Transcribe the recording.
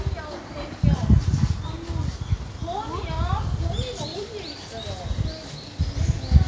(no speech)